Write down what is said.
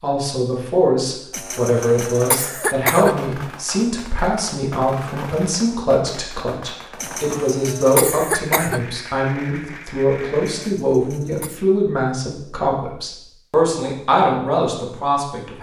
Also the force, whatever it was, that held me seemed to pass me on from unseen clutch to clutch. It was as though up to my hips I moved through a closely woven yet fluid mass of cobwebs. Personally, I don't relish the prospect of